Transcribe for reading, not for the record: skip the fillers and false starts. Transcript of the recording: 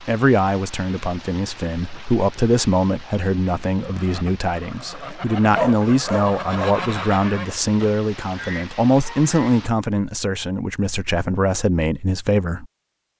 Every eye was turned upon Phineas Finn, who up to this moment had heard nothing of these new tidings, who did not in the least know on what was grounded the singularly confident, almost insolently confident assertion which Mr. Chaffanbrass had made in his favor.